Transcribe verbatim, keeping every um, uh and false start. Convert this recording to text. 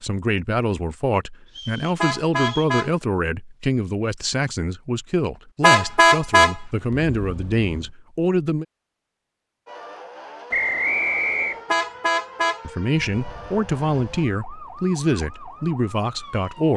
Some great battles were fought, and Alfred's elder brother Ethelred, king of the West Saxons, was killed. Last, Guthrum, the commander of the Danes, ordered the information or to volunteer, please visit LibriVox dot org.